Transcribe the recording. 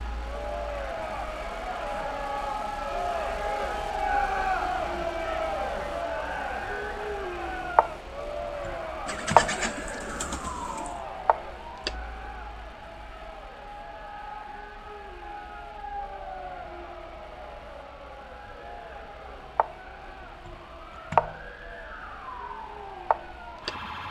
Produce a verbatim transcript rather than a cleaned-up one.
(no speech)